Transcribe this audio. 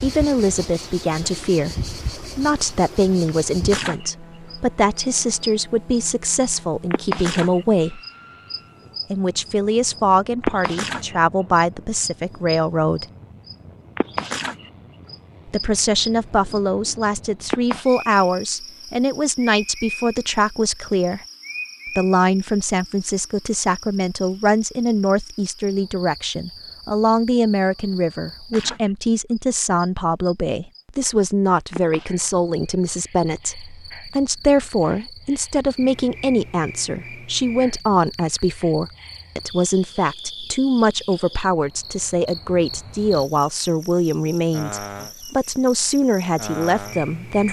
Even Elizabeth began to fear. Not that Bingley was indifferent, but that his sisters would be successful in keeping him away. In which Phileas Fogg and party travel by the Pacific Railroad. The procession of buffaloes lasted 3 full hours, and it was night before the track was clear. The line from San Francisco to Sacramento runs in a northeasterly direction, along the American River, which empties into San Pablo Bay. This was not very consoling to Mrs. Bennet, and therefore, instead of making any answer, she went on as before. It was in fact too much overpowered to say a great deal while Sir William remained, but no sooner had he left them than